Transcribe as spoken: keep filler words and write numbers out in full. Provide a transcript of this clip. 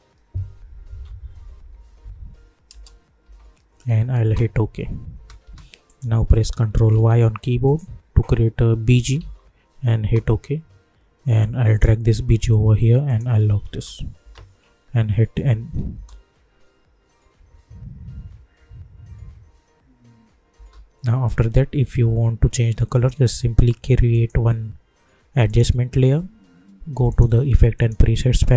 and I'll hit OK. Now press Control Y on keyboard to create a B G and hit OK, and I'll drag this B G over here and I'll lock this and hit N. Now after that, if you want to change the color, just simply create one adjustment layer, go to the effect and presets panel